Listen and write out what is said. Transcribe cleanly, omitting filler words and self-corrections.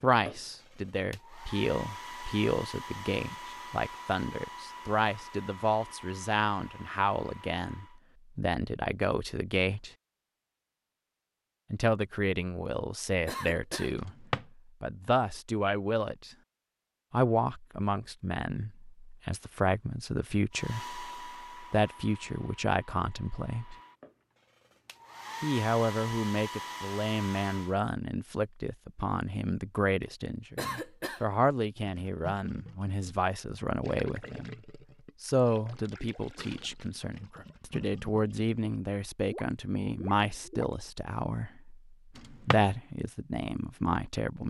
Thrice did their peals at the gate like thunders. Thrice did the vaults resound and howl again. Then did I go to the gate, until the creating will saith thereto. But thus do I will it. I walk amongst men as the fragments of the future, that future which I contemplate. He, however, who maketh the lame man run, inflicteth upon him the greatest injury. For hardly can he run when his vices run away with him. So did the people teach concerning Christ. Yesterday towards evening there spake unto me my stillest hour. That is the name of my terrible